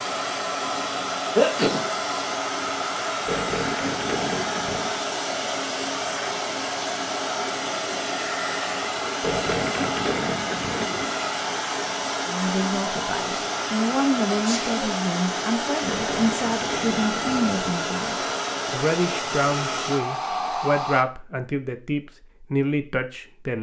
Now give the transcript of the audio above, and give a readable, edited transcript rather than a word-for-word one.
Reddish brown glue, wet wrap until the tips nearly touch the